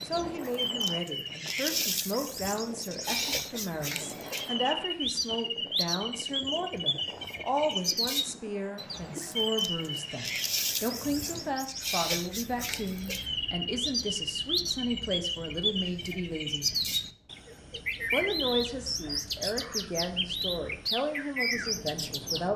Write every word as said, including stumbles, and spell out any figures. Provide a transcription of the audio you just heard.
So he made him ready, and first he smote down Sir Ector de Maris, and after he smote down Sir Morganor, all with one spear, and sore bruised them. Don't cling so fast, Father will be back soon. And isn't this a sweet sunny place for a little maid to be lazy? When the noise had ceased, Eric began his story, telling him of his adventures without